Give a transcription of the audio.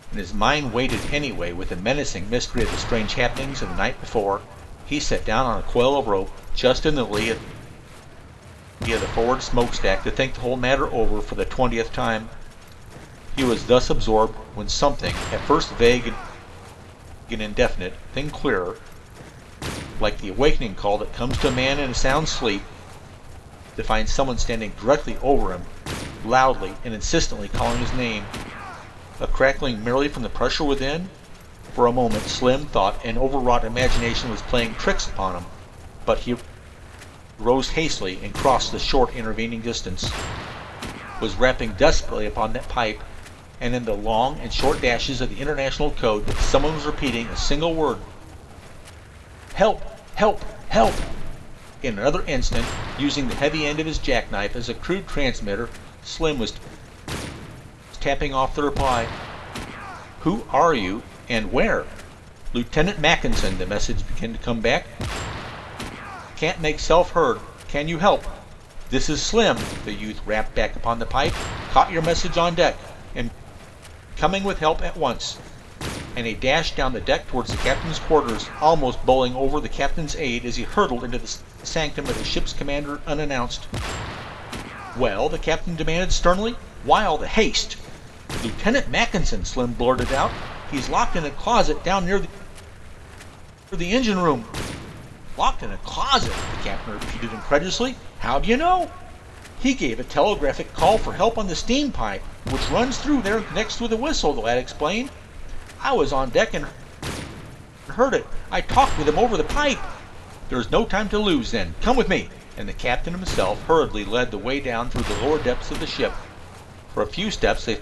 When his mind weighted anyway with the menacing mystery of the strange happenings of the night before, he sat down on a coil of rope just in the lee of the forward smokestack to think the whole matter over for the 20th time. He was thus absorbed when something, at first vague and indefinite, then clearer, like the awakening call that comes to a man in a sound sleep, to find someone standing directly over him, loudly and insistently calling his name. A crackling merely from the pressure within? For a moment Slim thought an overwrought imagination was playing tricks upon him, but he rose hastily and crossed the short intervening distance, was rapping desperately upon that pipe, and in the long and short dashes of the international code that someone was repeating a single word: "Help! Help! Help!" In another instant, using the heavy end of his jackknife as a crude transmitter, Slim was tapping off the reply. "Who are you, and where?" "Lieutenant Mackinson," the message began to come back. "Can't make self heard. Can you help?" "This is Slim," the youth rapped back upon the pipe. "Caught your message on deck, and coming with help at once." And he dashed down the deck towards the captain's quarters, almost bowling over the captain's aide as he hurtled into the sanctum of the ship's commander unannounced. "Well?" the captain demanded sternly. "Why all the haste?" "Lieutenant Mackinson," Slim blurted out. "He's locked in a closet down near the engine room." "Locked in a closet?" the captain repeated incredulously. "How do you know?" "He gave a telegraphic call for help on the steam pipe, which runs through there and connects with a whistle," the lad explained. "I was on deck and heard it. I talked with him over the pipe." "There's no time to lose, then. Come with me." And the captain himself hurriedly led the way down through the lower depths of the ship. For a few steps they